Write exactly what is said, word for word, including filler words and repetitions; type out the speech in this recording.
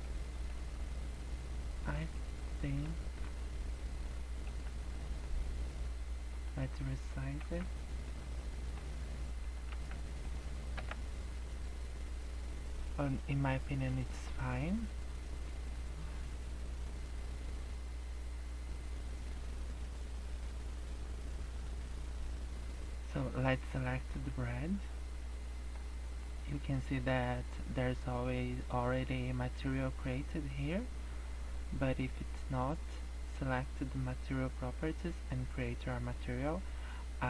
I think let's resize it. Um, in my opinion, it's fine. So let's select the bread. You can see that there's always already a material created here, but if it's not, select the material properties and create your material. Uh,